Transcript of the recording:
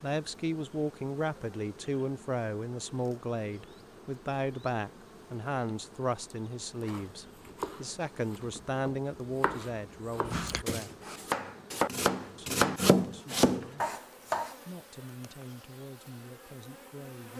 Laevsky was walking rapidly to and fro in the small glade, with bowed back and hands thrust in his sleeves. His seconds were standing at the water's edge, rolling cigarettes. Not to maintain towards me your pleasant grave,